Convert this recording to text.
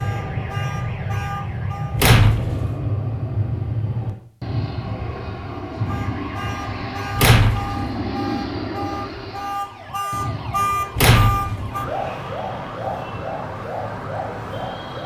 (no speech)